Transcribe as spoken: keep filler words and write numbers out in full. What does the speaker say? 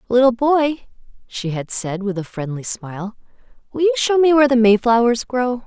"Little boy," she had said with a friendly smile, "will you show me where the Mayflowers grow?"